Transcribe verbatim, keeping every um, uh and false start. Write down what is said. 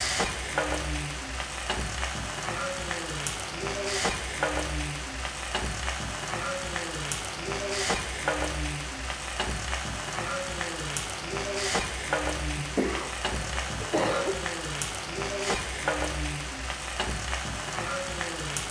(no speech)